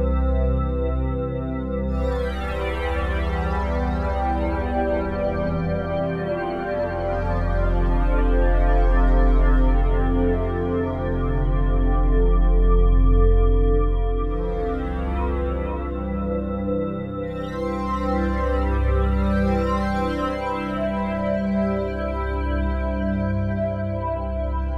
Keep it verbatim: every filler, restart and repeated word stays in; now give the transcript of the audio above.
(no speech)